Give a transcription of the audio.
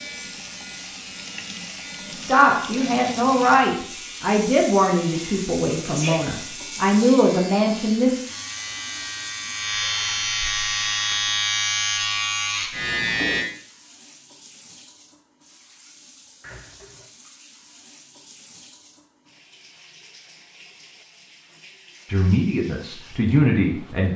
Stop, you have no right. I did warn you to keep away from Mona. I knew it was a mansion mystery. Immediateness to unity and